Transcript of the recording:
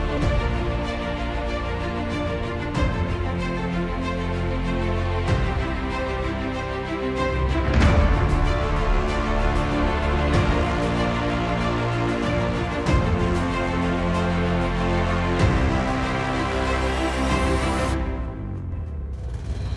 (no speech)